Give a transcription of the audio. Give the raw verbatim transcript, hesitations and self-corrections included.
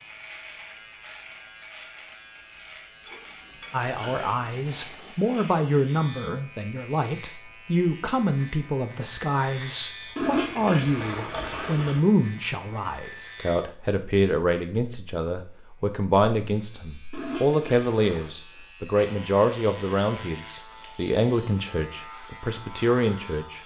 By our eyes, more by your number than your light, you common people of the skies, what are you when the moon shall rise? Scout had appeared arrayed against each other, were combined against him. All the Cavaliers, the great majority of the Roundheads, the Anglican Church, the Presbyterian Church,